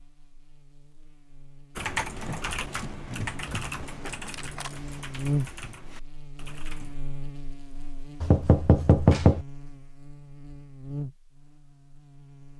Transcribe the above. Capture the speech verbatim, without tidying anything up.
(no speech)